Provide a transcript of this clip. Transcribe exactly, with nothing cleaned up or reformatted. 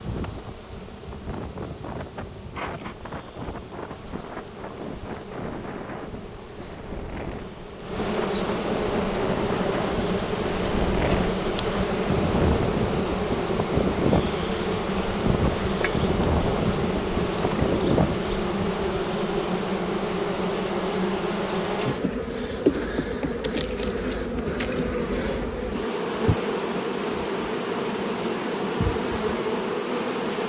(no speech)